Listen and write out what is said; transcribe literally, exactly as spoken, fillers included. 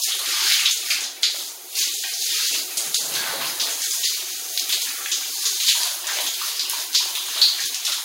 (no speech)